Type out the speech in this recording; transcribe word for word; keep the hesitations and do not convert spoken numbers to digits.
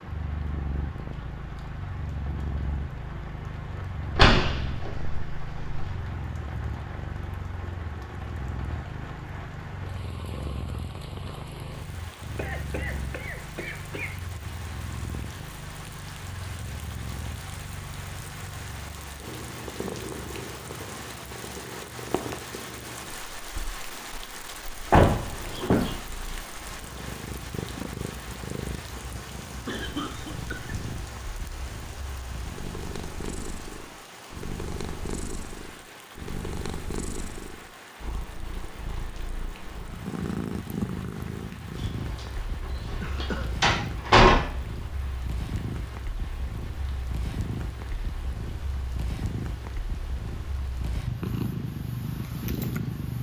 (no speech)